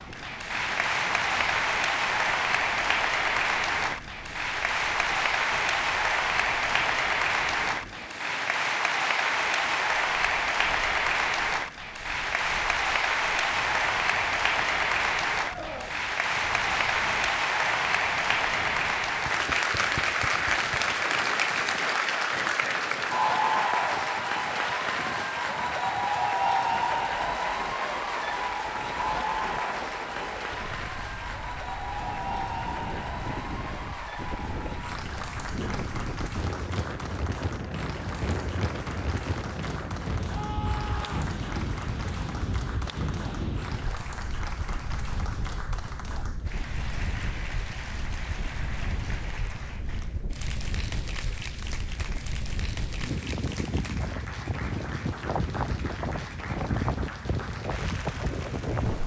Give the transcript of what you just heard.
(no speech)